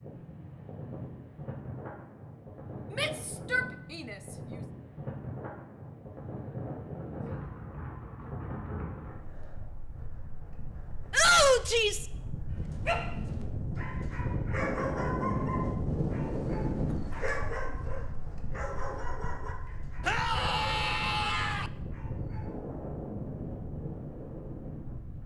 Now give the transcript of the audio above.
Mr. Penis, you... Oh, jeez!